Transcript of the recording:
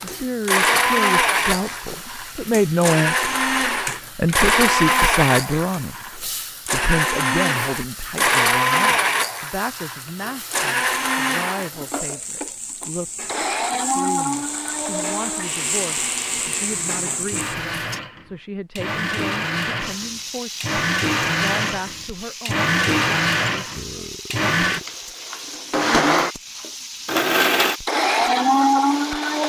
Here was doubtful, but made no answer, and took her seat beside Dorani, the prince again holding tightly around her. The backers of Master, the rival favorite, looked extreme. She had wanted a divorce, but he had not agreed to that. So she had taken her independent fortune and gone back to her own.